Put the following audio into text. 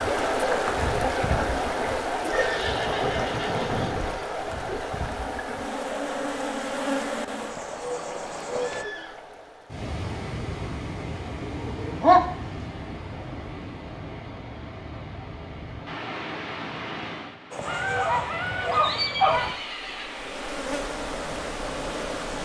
(no speech)